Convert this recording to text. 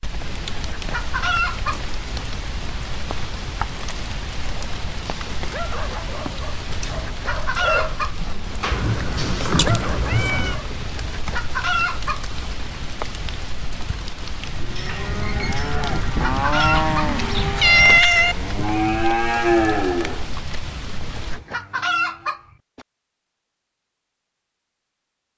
(no speech)